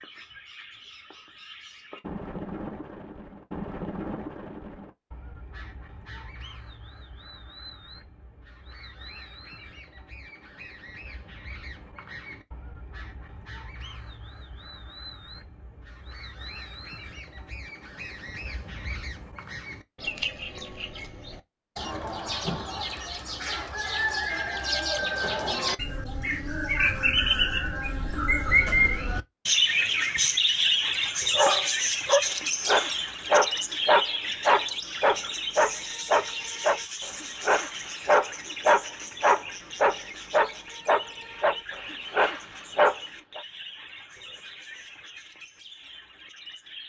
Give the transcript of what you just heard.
(no speech)